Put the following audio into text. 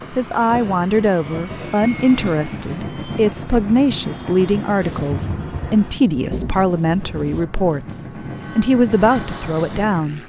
His eye wandered over, uninterested, its pugnacious leading articles and tedious parliamentary reports, and he was about to throw it down